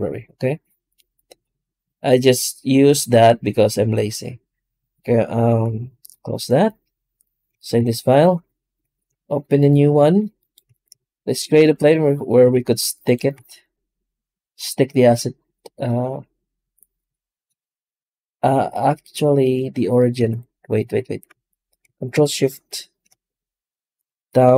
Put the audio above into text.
Okay, I just use that because I'm lazy. Okay, close that, save this file, open a new one. Let's create a plane where we could stick the asset, actually the origin. Wait, Control Shift down.